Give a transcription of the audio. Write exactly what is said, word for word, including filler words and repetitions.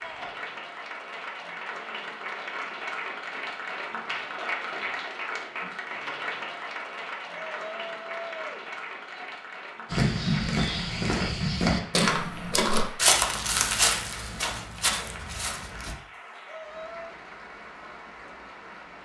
(no speech)